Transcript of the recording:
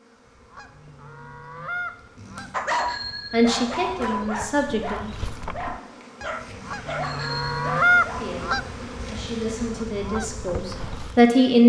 And she kept him on the subject of fear as she listened to their discourse, that he